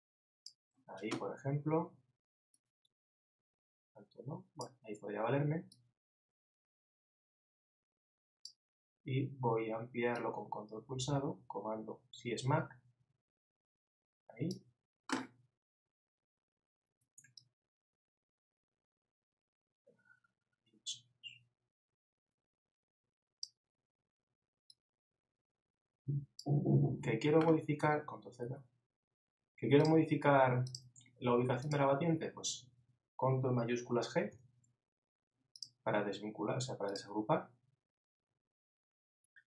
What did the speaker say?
Ahí, por ejemplo. ¿No? Bueno, ahí podría valerme. Y voy a ampliarlo con control pulsado, comando si es Mac. Ahí. Que quiero modificar, control Z, que quiero modificar la ubicación de la batiente, pues control mayúsculas G para desvincular, o sea, para desagrupar.